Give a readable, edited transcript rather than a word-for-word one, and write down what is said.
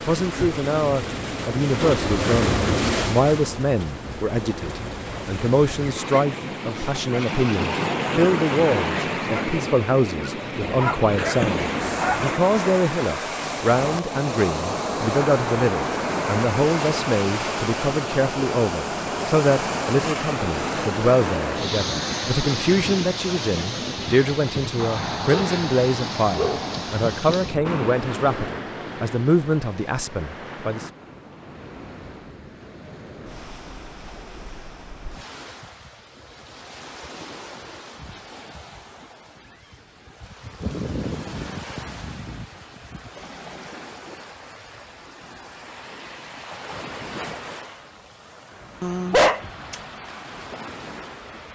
Wasn't truth an hour of universal ferment? Mildest men were agitated, and commotion, strife of passion and opinion filled the walls of peaceful houses with unquiet sounds. Because they're a hillock, round and green, to be dug out of the middle, and the hole thus made to be covered carefully over, so that a little company could dwell there together. With the confusion that she was in, Deirdre went into a crimson blaze of fire, and her colour came and went as rapidly as the movement of the aspen by the